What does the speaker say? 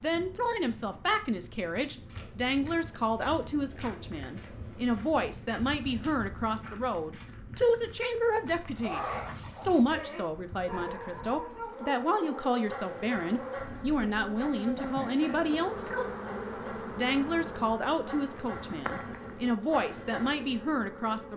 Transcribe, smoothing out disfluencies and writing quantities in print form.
Then, throwing himself back in his carriage, Danglars called out to his coachman, in a voice that might be heard across the road, "To the Chamber of Deputies!" "So much so," replied Monte Cristo, "that while you call yourself baron, you are not willing to call anybody else count?" Danglars called out to his coachman, in a voice that might be heard across the